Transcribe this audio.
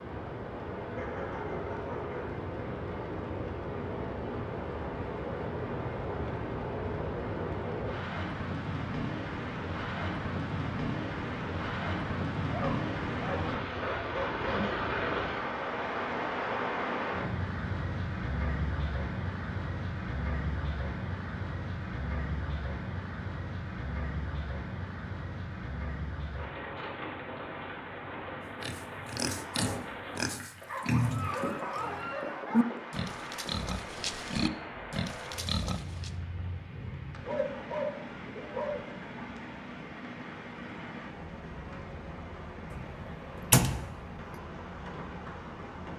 (no speech)